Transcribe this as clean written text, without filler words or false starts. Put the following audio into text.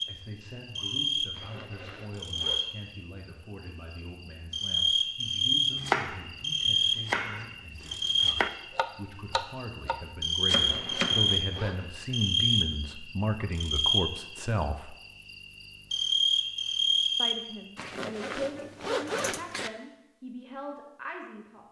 As they sat grouped about this oil and the scanty light afforded by the old man's lamp, he viewed them with a detestation and disgust which could hardly have been greater, though they had been obscene demons marketing the corpse itself. Sight of him, and they killed him. Back then, he beheld Eisenkopf,